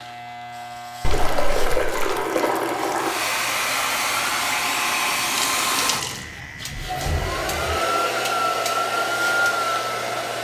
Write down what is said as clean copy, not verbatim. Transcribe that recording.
(no speech)